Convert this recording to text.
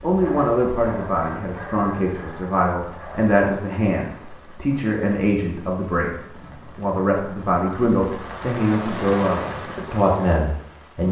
Only one other part of the body had a strong case for survival, and that was the hand, teacher and agent of the brain. While the rest of the body dwindled, the hands would grow larger. Taught men.